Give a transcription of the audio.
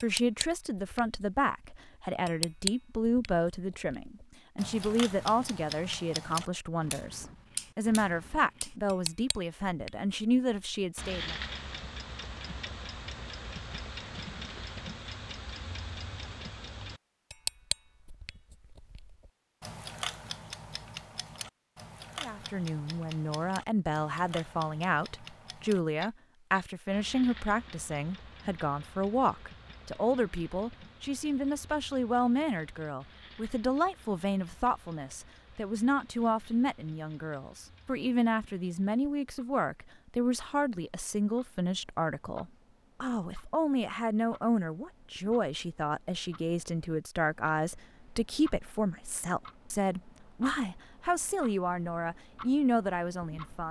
for she had twisted the front to the back, had added a deep blue bow to the trimming, and she believed that altogether she had accomplished wonders. As a matter of fact, Belle was deeply offended, and she knew that if she had stayed... afternoon when Nora and Belle had their falling out, Julia, after finishing her practicing, had gone for a walk. To older people, she seemed an especially well-mannered girl, with a delightful vein of thoughtfulness that was not too often met in young girls, for even after these many weeks of work, there was hardly a single finished article. Oh, if only it had no owner, what joy, she thought as she gazed into its dark eyes, to keep it for myself. Said, "Why, how silly you are, Nora. You know that I was only in fun."